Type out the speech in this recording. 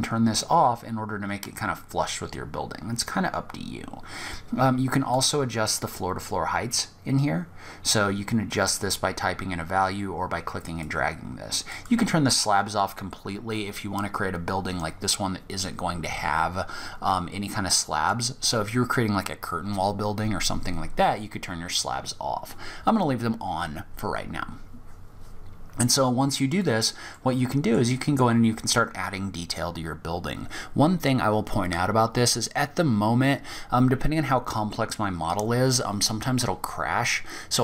turn this off in order to make it kind of flush with your building. It's kind of up to you. You can also adjust the floor-to-floor heights in here. So you can adjust this by typing in a value or by clicking and dragging this. You can turn the slabs off completely if you want to create a building like this one that isn't going to have any kind of slabs. So if you're creating like a curtain wall building or something like that, you could turn your slabs off. I'm going to leave them on for right now. And so once you do this, what you can do is you can go in and you can start adding detail to your building. One thing I will point out about this is at the moment, depending on how complex my model is, sometimes it'll crash. So